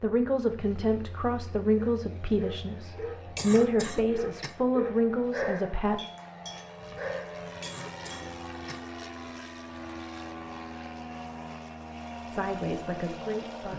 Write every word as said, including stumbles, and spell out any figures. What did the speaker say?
The wrinkles of contempt crossed the wrinkles of peevishness, and made her face as full of wrinkles as a pat. Sideways like a great butter.